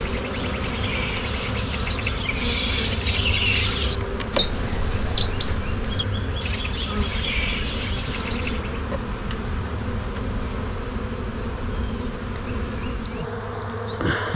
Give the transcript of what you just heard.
(no speech)